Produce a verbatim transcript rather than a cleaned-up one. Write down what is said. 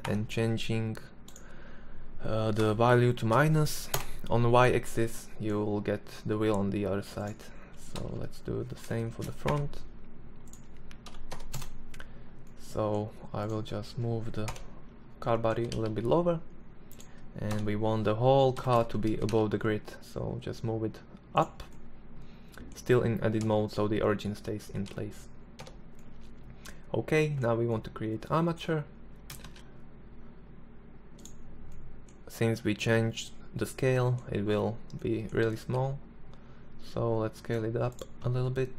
and changing uh, the value to minus. On the y-axis you will get the wheel on the other side. So let's do the same for the front. So I will just move the car body a little bit lower, and we want the whole car to be above the grid, so just move it up, still in edit mode, so the origin stays in place. Okay, now we want to create armature. Since we changed the scale, it will be really small, so let's scale it up a little bit.